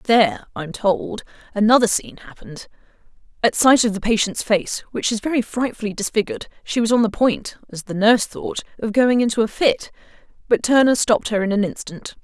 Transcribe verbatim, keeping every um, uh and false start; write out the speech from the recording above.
There, I'm told, another scene happened. At sight of the patient's face, which is very frightfully disfigured, she was on the point, as the nurse thought, of going into a fit, but Turner stopped her in an instant.